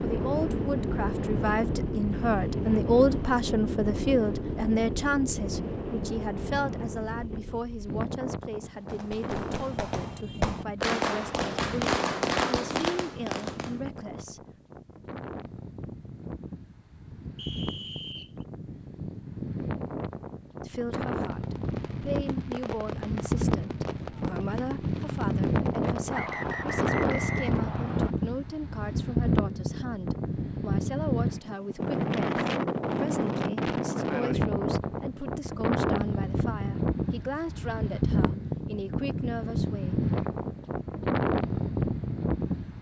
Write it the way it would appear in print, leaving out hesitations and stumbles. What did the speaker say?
The old woodcraft revived in Herd, and the old passion for the field and their chances, which he had felt as a lad before his watcher's place had been made intolerable to him by Dale Weston's bullying. He was feeling ill and reckless. Filled her heart. Pain, newborn and insistent. For her mother, her father, and herself. Mrs. Boyce came up and took note and cards from her daughter's hand. Marcella watched her with quick breath. Presently, Mrs. Boyce rose and put the scones down by the fire. He glanced round at her in a quick, nervous way.